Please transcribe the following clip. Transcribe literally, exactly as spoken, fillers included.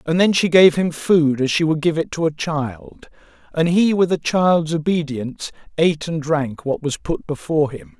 And then she gave him food as she would give it to a child, and he with a child's obedience ate and drank what was put before him.